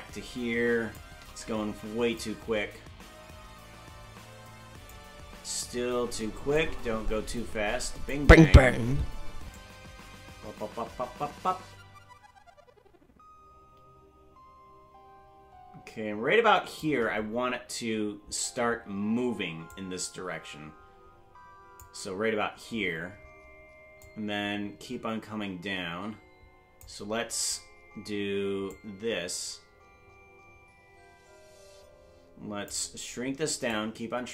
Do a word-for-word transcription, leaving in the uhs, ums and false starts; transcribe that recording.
to here. It's going way too quick. Still too quick. Don't go too fast. Bing bang. Bang bang. Up, up, up, up, up, up. Okay, right about here, I want it to start moving in this direction. So right about here. And then keep on coming down. So let's do this. Let's shrink this down. Keep on